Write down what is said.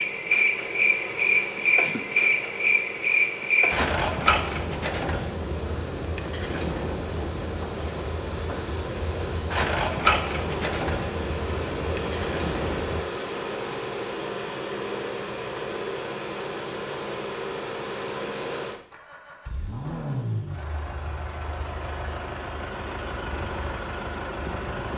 (no speech)